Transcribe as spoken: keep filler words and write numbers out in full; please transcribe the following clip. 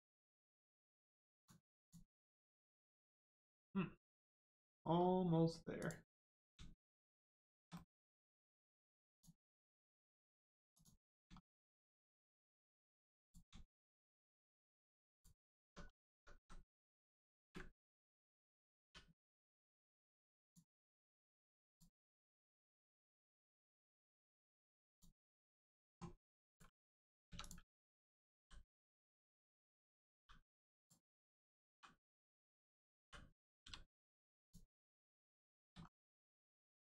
Hmm. Almost there.